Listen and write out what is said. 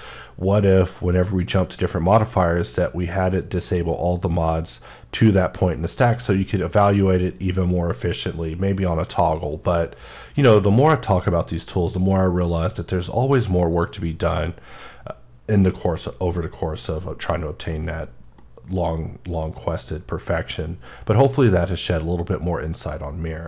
What if whenever we jump to different modifiers that we had it disable all the mods to that point in the stack so you could evaluate it even more efficiently, maybe on a toggle. But you know, the more I talk about these tools, the more I realize that there's always more work to be done over the course of trying to obtain that long quested perfection. But hopefully that has shed a little bit more insight on Mir.